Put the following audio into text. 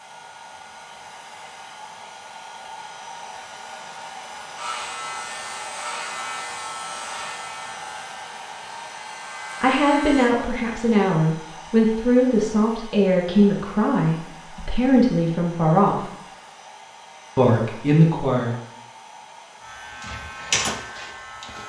I had been out perhaps an hour, when through the soft air came a cry, apparently from far off. Bark in the choir.